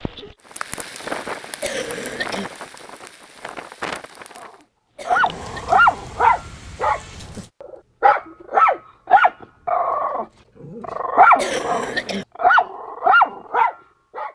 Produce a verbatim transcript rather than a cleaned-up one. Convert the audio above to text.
(no speech)